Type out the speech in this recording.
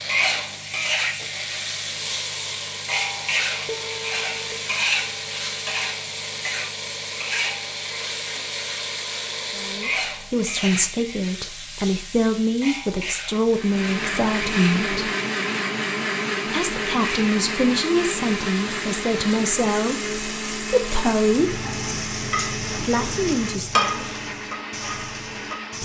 He was transfigured, and he filled me with extraordinary excitement. As the captain was finishing his sentence, I said to myself, "Good Poe, flatten into style."